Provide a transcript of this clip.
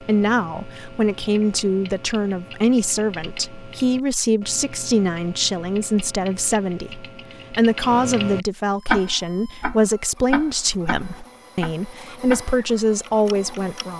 And now, when it came to the turn of any servant, he received 69 shillings instead of 70. And the cause of the defalcation was explained to him, and his purchases always went wrong.